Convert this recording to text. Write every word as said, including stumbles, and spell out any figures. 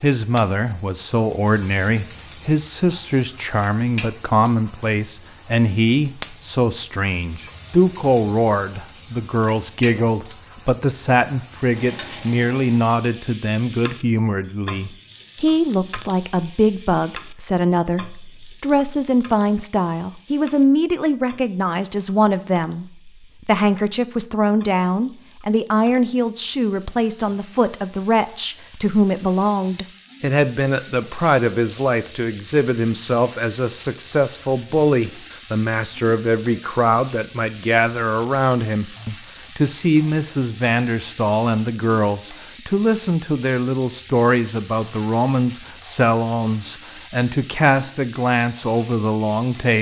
His mother was so ordinary, his sisters charming but commonplace, and he so strange. Duco roared, the girls giggled, but the satin frigate merely nodded to them good-humoredly. He looks like a big bug, said another. Dresses in fine style. He was immediately recognized as one of them. The handkerchief was thrown down, and the iron-heeled shoe replaced on the foot of the wretch to whom it belonged. It had been the pride of his life to exhibit himself as a successful bully, the master of every crowd that might gather around him, to see Missus van der Staal and the girls, to listen to their little stories about the Romans' salons, and to cast a glance over the long table.